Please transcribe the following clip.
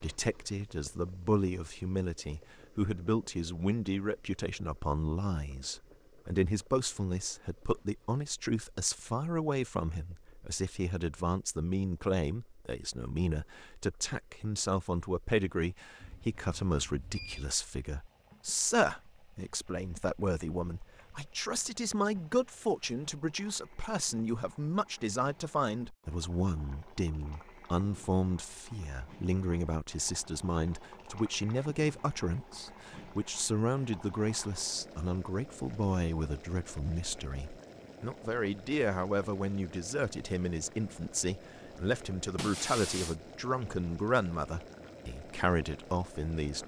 detected as the bully of humility who had built his windy reputation upon lies, and in his boastfulness had put the honest truth as far away from him as if he had advanced the mean claim, there is no meaner, to tack himself onto a pedigree, he cut a most ridiculous figure. "Sir," explained that worthy woman, "I trust it is my good fortune to produce a person you have much desired to find." There was one dim, unformed fear lingering about his sister's mind, to which she never gave utterance, which surrounded the graceless and ungrateful boy with a dreadful mystery. Not very dear, however, when you deserted him in his infancy and left him to the brutality of a drunken grandmother. He carried it off in these